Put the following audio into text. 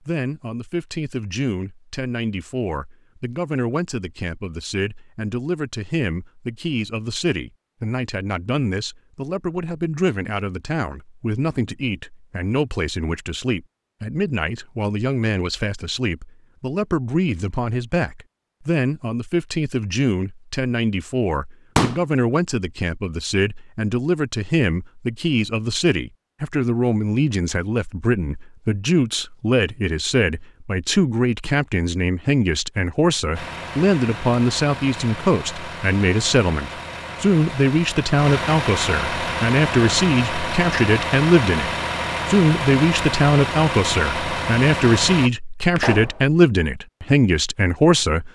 Then, on the 15th of June, 1094, the governor went to the camp of the Cid and delivered to him the keys of the city. The knight had not done this, the leper would have been driven out of the town, with nothing to eat and no place in which to sleep. At midnight, while the young man was fast asleep, the leper breathed upon his back. Then, on the 15th of June, 1094, the governor went to the camp of the Cid and delivered to him the keys of the city. After the Roman legions had left Britain, the Jutes, led, it is said, by two great captains named Hengist and Horsa, landed upon the southeastern coast and made a settlement. Soon they reached the town of Alcocer, and after a siege, captured it and lived in it. Hengist and Horsa